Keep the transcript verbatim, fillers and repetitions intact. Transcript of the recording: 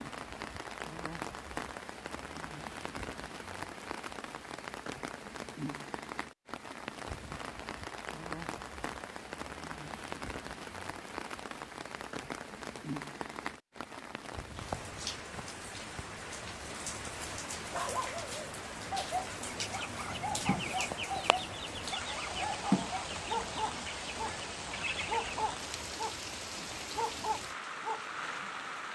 (no speech)